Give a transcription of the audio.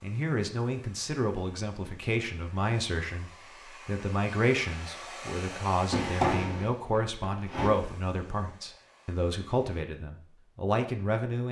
And here is no inconsiderable exemplification of my assertion that the migrations were the cause of there being no corresponding growth in other parts, and those who cultivated them, alike in revenue